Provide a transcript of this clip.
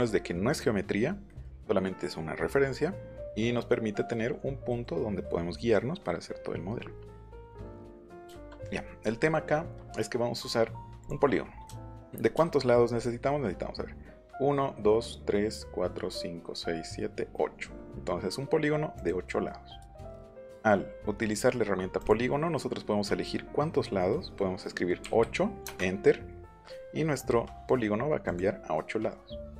es de que no es geometría, solamente es una referencia y nos permite tener un punto donde podemos guiarnos para hacer todo el modelo. Bien, el tema acá es que vamos a usar un polígono. ¿De cuántos lados necesitamos? Necesitamos saber 1, 2, 3, 4, 5, 6, 7, 8. Entonces un polígono de 8 lados. Al utilizar la herramienta polígono, nosotros podemos elegir cuántos lados. Podemos escribir 8, enter, y nuestro polígono va a cambiar a 8 lados.